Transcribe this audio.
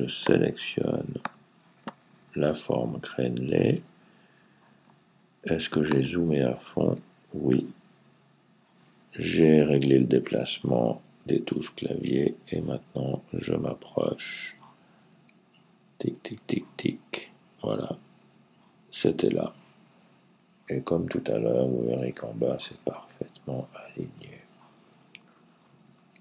Je sélectionne la forme crénelée. Est-ce que j'ai zoomé à fond? Oui. J'ai réglé le déplacement des touches clavier et maintenant je m'approche. Tic, tic, tic, tic. Voilà. C'était là. Et comme tout à l'heure, vous verrez qu'en bas, c'est parfaitement aligné.